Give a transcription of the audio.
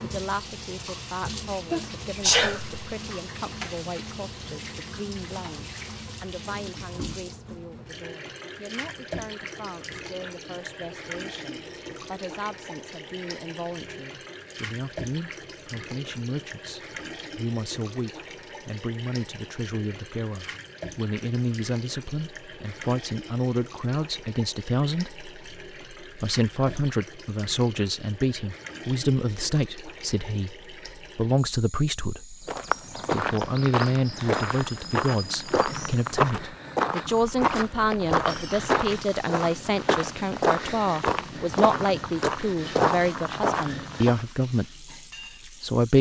Dilapidated back hovels have given place to pretty and comfortable white cottages with green blinds, and a vine hangs gracefully over the door. He had not returned to France during the First Restoration, but his absence had been involuntary. In the afternoon, my Phoenician merchants, whom I saw weep and bring money to the treasury of the pharaoh. When the enemy is undisciplined and fights in unordered crowds against 1,000, I send 500 of our soldiers and beat him. Wisdom of the state, said he, belongs to the priesthood. Therefore only the man who is devoted to the gods can obtain it. The chosen companion of the dissipated and licentious Count d'Artois was not likely to prove a very good husband. The art of government. So I beg